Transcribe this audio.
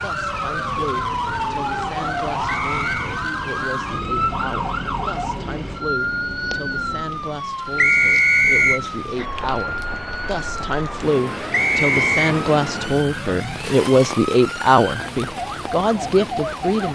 Thus time flew till the sandglass told her it was the 8th hour. Thus time flew till the sandglass told her it was the 8th hour. Thus time flew till the sandglass told her it was the 8th hour. God's gift of freedom